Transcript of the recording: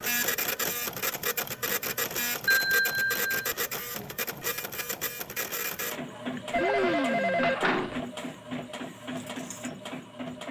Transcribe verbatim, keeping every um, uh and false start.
(no speech)